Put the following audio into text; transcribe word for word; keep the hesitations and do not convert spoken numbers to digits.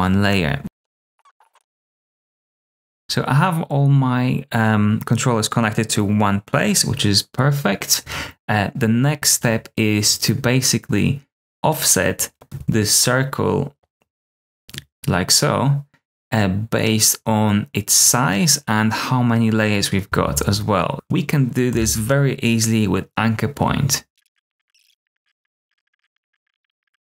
one layer. So I have all my um, controllers connected to one place, which is perfect. Uh, the next step is to basically offset this circle like so, uh, based on its size and how many layers we've got as well. We can do this very easily with anchor point.